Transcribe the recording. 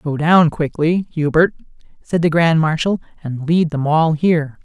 "Go down quickly, Hubert," said the Grand Marshal, "and lead them all here."